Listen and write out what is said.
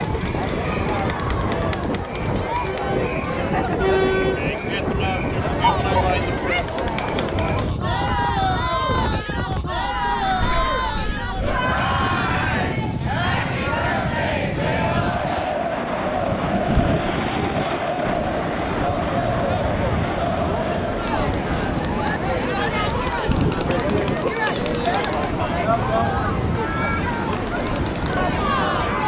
(no speech)